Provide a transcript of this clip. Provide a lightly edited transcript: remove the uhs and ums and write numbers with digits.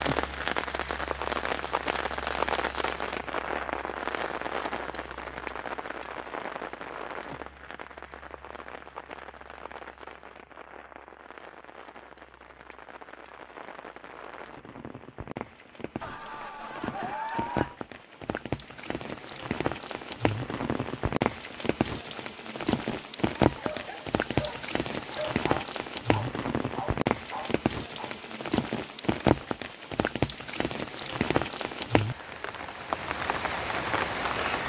(no speech)